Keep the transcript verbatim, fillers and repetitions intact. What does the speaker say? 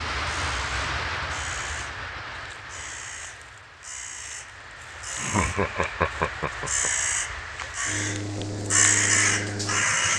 (no speech)